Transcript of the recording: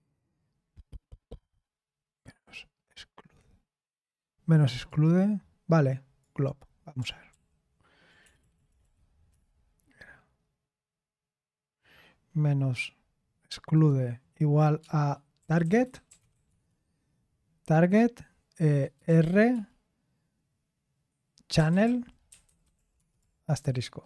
Menos exclude. Vale, glob. Vamos a ver. Menos exclude igual a target. Target R channel asterisco.